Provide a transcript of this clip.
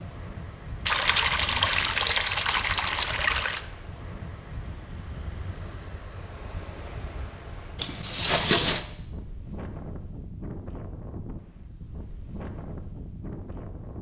(no speech)